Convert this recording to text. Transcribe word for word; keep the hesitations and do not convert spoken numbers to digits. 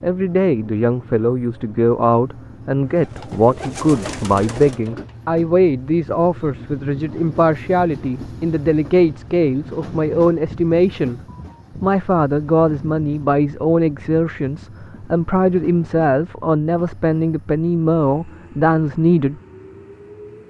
Every day the young fellow used to go out and get what he could by begging. I weighed these offers with rigid impartiality in the delicate scales of my own estimation. My father got his money by his own exertions and prided himself on never spending a penny more than was needed.